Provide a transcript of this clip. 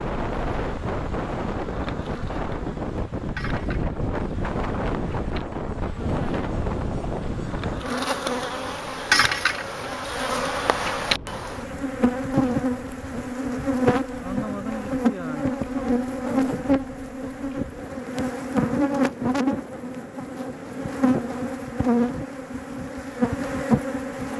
(no speech)